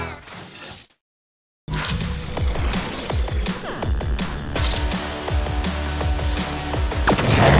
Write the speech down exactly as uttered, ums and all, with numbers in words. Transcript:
(no speech)